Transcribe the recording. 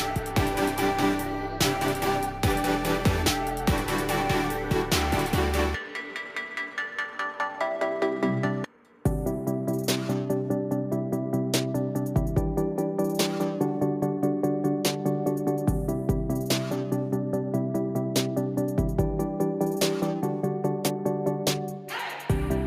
(no speech)